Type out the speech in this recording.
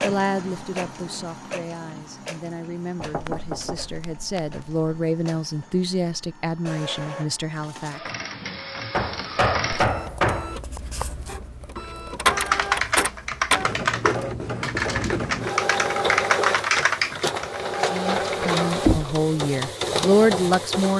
The lad lifted up those soft grey eyes, and then I remembered what his sister had said of Lord Ravenel's enthusiastic admiration of Mr. Halifax. A whole year. Lord Luxmore